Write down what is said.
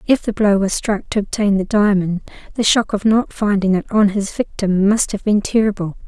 If the blow was struck to obtain the diamond, the shock of not finding it on his victim must have been terrible.